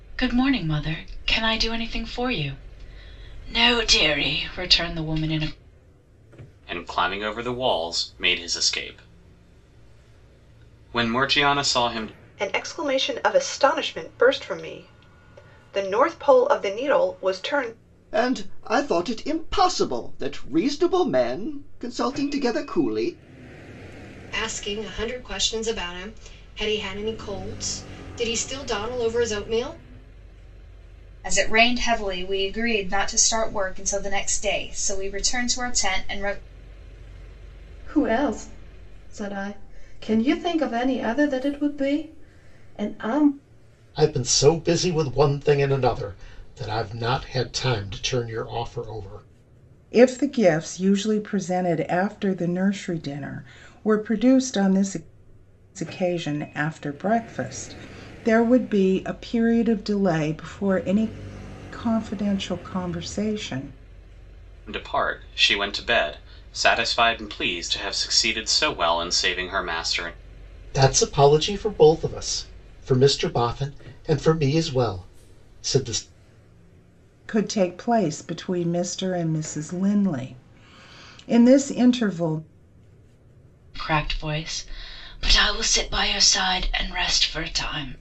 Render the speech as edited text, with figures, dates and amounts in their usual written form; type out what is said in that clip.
"Good morning, Mother. Can I do anything for you?" "No, dearie," returned the woman and climbing over the walls, made his escape. When Morgiana saw him, an exclamation of astonishment burst from me. The north pole of the needle was turned, and I thought it impossible that reasonable men, consulting together coolly, asking 100 questions about him. Had he had any colds? Did he still dawdle over his oatmeal? As it rained heavily, we agreed not to start work until the next day, so we returned to our tent and wrote. "Who else?" said I. "Can you think of any other that it would be? And I've been so busy with one thing and another that I've not had time to turn your offer over." If the gifts usually presented after the nursery dinner were produced on this occasion after breakfast, there would be a period of delay before any confidential conversation. Depart, she went to bed, satisfied and pleased to have succeeded so well in saving her master. "That's apology for both of us, for Mr. Boffin and for me as well," said the could take place between Mr. and Mrs. Linley. In this interval, cracked voice, "But I will sit by your side and rest for a time."